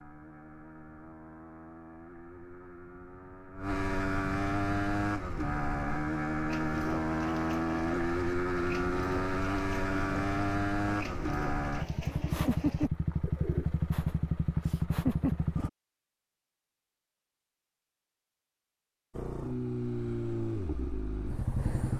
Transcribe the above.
(no speech)